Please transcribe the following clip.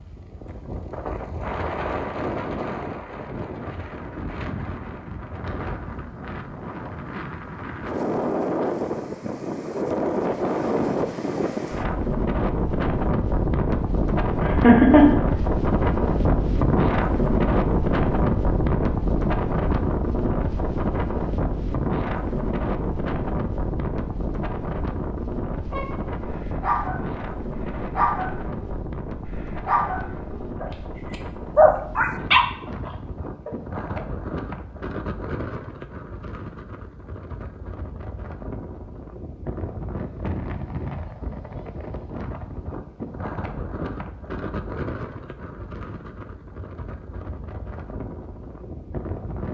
(no speech)